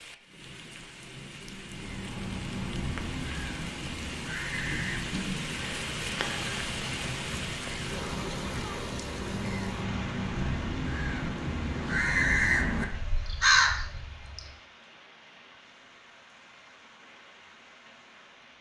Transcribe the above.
(no speech)